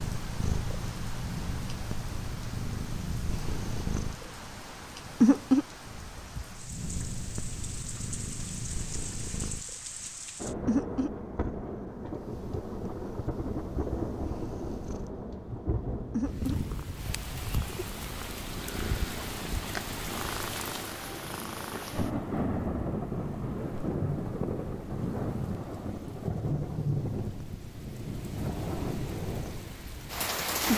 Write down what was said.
(no speech)